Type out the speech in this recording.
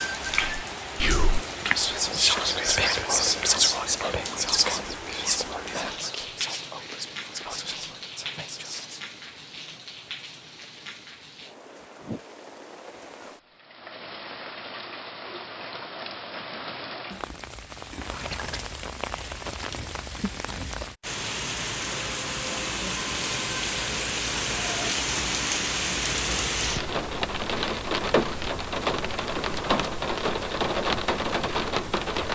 (no speech)